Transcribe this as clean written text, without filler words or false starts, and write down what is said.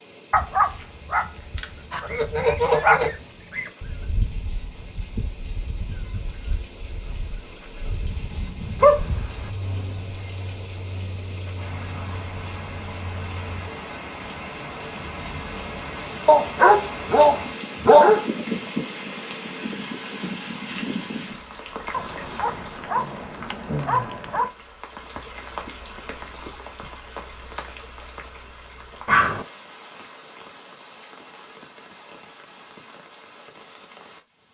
(no speech)